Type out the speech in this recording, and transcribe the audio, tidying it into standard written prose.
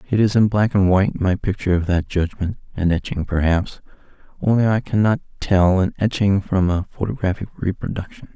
It is in black and white, my picture of that judgment, an etching perhaps, only I cannot tell an etching from a photographic reproduction.